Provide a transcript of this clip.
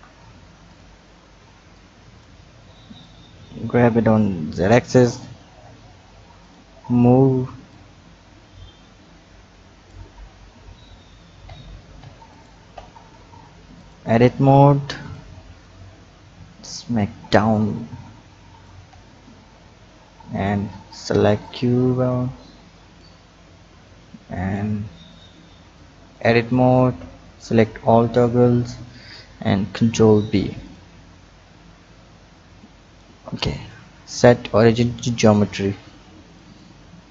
grab it on z-axis, move, edit mode, smack down and select cube and edit mode, select all toggles and Control B. Okay, set origin to geometry.